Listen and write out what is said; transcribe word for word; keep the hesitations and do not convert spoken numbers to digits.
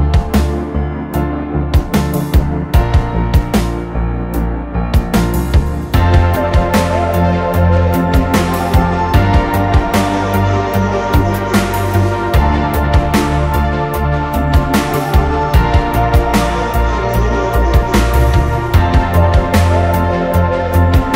(no speech)